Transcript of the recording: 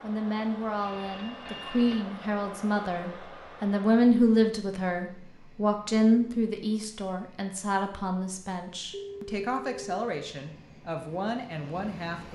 When the men were all in, the queen, Harold's mother, and the women who lived with her, walked in through the east door and sat upon this bench. Take off acceleration of 1 1/2